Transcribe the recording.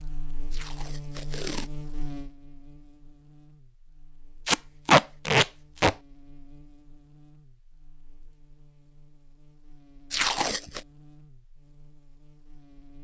(no speech)